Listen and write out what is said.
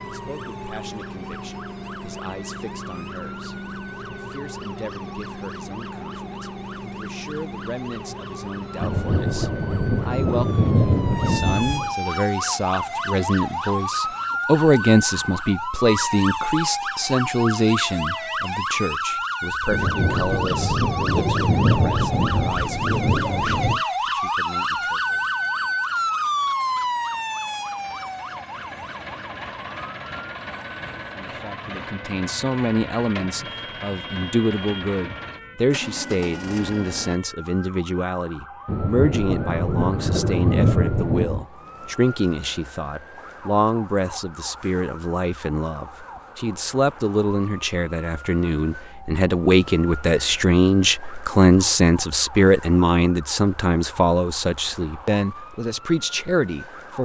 He spoke with passionate conviction, his eyes fixed on hers, a fierce endeavor to give her his own confidence, and to assure the remnants of his own doubtfulness. "I welcome you, son," said a very soft, resonant voice. Over against this must be placed the increased centralization of the church. It was perfectly colorless, her lips were compressed, and her eyes filled with emotion she could not interpret. From the fact that it contained so many elements of indubitable good. There she stayed, losing the sense of individuality, merging it by a long-sustained effort of the will, shrinking, as she thought, long breaths of the spirit of life and love. She had slept a little in her chair that afternoon, and had awakened with that strange, cleansed sense of spirit and mind that sometimes follows such sleep. Then, let us preach charity, for